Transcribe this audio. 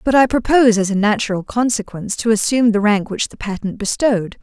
but I propose as a natural consequence to assume the rank which the patent bestowed,